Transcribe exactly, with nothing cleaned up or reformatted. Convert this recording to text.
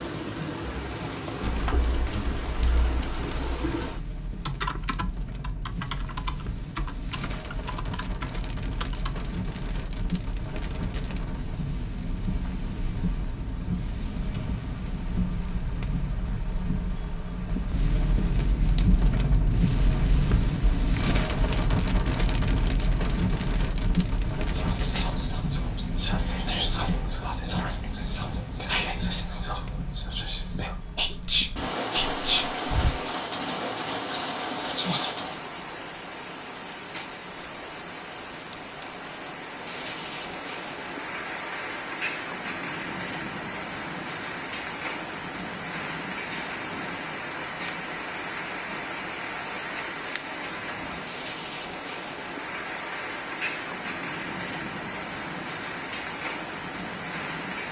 (no speech)